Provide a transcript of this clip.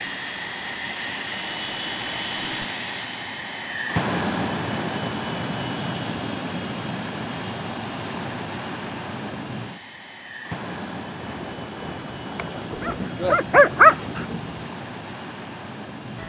Good.